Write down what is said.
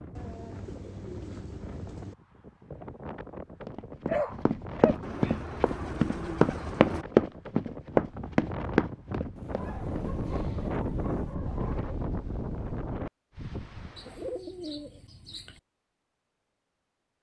(no speech)